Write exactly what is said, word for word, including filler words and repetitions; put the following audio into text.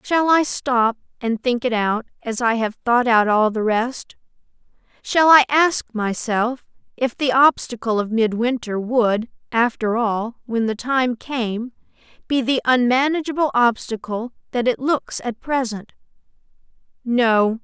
Shall I stop and think it out as I have thought out all the rest? Shall I ask myself if the obstacle of midwinter would, after all, when the time came, be the unmanageable obstacle that it looks at present? No,